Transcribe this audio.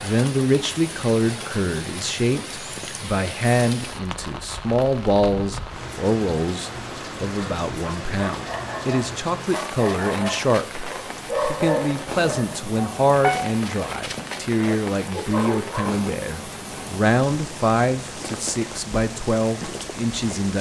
Then the richly colored curd is shaped by hand into small balls or rolls of about 1 pound. It is chocolate color and sharp, piquantly pleasant when hard and dry, interior like brie or camembert, round 5 to 6 by 12 inches in diameter.